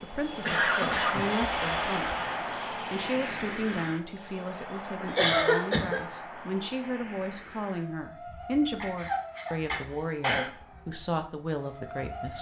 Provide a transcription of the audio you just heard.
The princess of course ran after it at once, and she was stooping down to feel if it was hidden in the long grass when she heard a voice calling her, "Ingiborg," of the warrior who sought the will of the great mistress.